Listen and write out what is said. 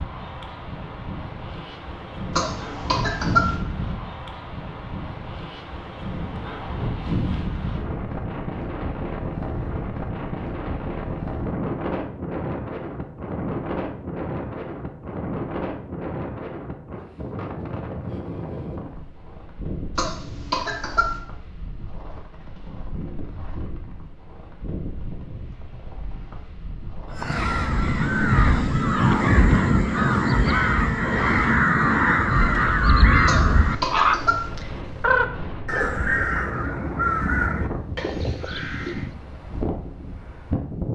(no speech)